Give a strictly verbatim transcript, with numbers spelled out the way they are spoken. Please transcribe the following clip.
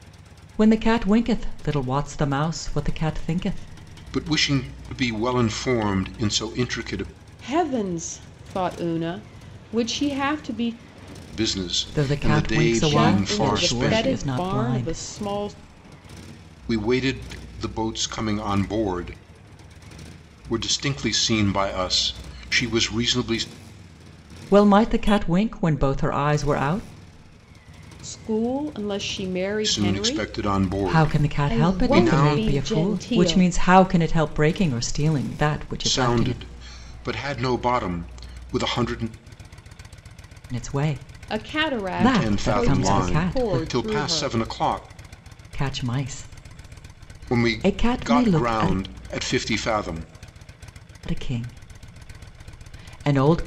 When the cat winketh, little wots the mouse what the cat thinketh. But wishing to be well informed in so intricate a... Heavens, thought Una, would she have to be... business, though the cat the winks a while, far spent. Is not blind. The small... We waited the boats coming on board. Were distinctly seen by us. She was reasonably... Well might the cat wink when both her eyes were out? School, unless she married Soon Henry? Expected on board. How can the cat and help it if the maid be a fool? Genteel. Which means how can it help breaking or stealing that which is sounded, but had no bottom, with a hundred and... in its way. A cataract that, ten fathom line, cat. Till past her. seven o'clock. Catch mice. When we a cat got ground at, at fifty fathom. At a king. An old